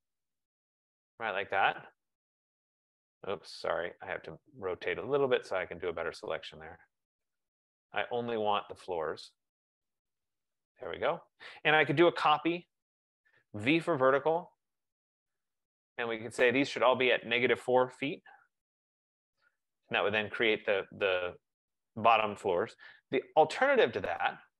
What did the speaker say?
right, like that. Oops, sorry, I have to rotate a little bit so I can do a better selection there. I only want the floors. There we go. And I could do a copy, V for vertical. And we could say these should all be at -4 feet. And that would then create the bottom floors. The alternative to that